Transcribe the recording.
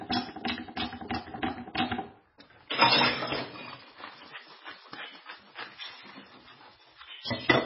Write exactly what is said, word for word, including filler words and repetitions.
(no speech)